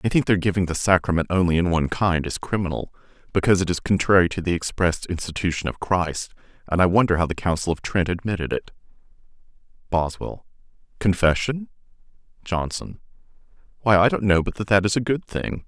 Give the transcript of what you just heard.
I think that giving the sacrament only in one kind is criminal, because it is contrary to the expressed institution of Christ, and I wonder how the Council of Trent admitted it. Boswell. Confession? Johnson. Why, I don't know but that is a good thing.